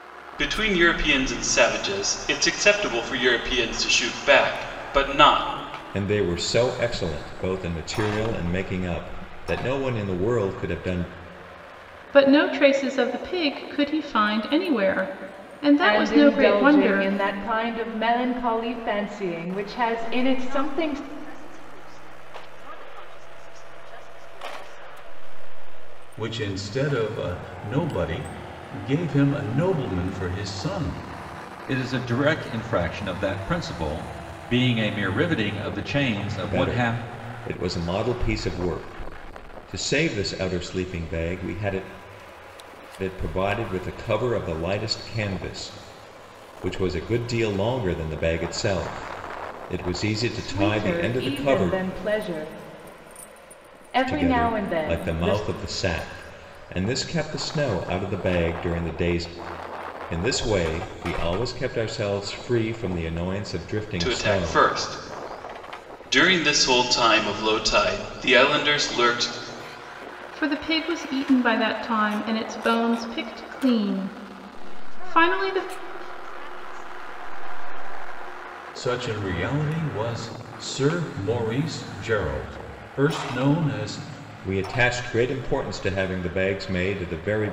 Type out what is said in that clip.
Between Europeans and savages, it's acceptable for Europeans to shoot back, but not. And they were so excellent, both in material and making up, that no one in the world could have done. But no traces of the pig could he find anywhere, and that was no great wonder. In that kind of melancholy fancying which has in it something. Which instead of a nobody, gave him a nobleman for his son. It is a direct infraction of that principle, being a mere riveting of the chains of what happened. It was a model piece of work. To save this outer sleeping bag, we had it provided with a cover of the lightest canvas, which was a good deal longer than the bag itself. It was easy to tie the end of the cover every now and then, like the mouth of the sack, and this kept the snow out of the bag during the days. In this way, we always kept ourselves free from the annoyance of drifting snow. To attack first. During this whole time of low tide, the islanders lurked. For the pig was eaten by that time, and its bones picked clean. Finally, Such in reality was Sir Maurice Gerald, first known as. We attached great importance to having the bags made at the very